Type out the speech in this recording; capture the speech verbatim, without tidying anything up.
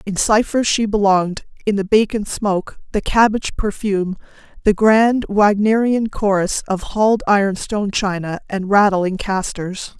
In cipher she belonged, in the bacon smoke, the cabbage perfume, the grand Wagnerian chorus of hulled ironstone china and rattling casters.